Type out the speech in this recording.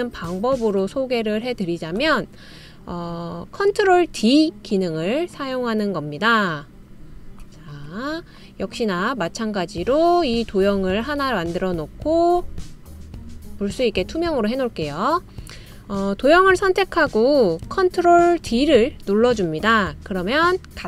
방법으로 소개를 해드리자면 컨트롤 D 기능을 사용하는 겁니다. 자, 역시나 마찬가지로 이 도형을 하나 만들어 놓고 볼 수 있게 투명으로 해 놓을게요. 도형을 선택하고 컨트롤 D를 눌러줍니다. 그러면